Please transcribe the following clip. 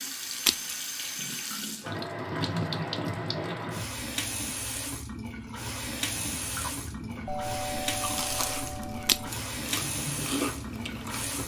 (no speech)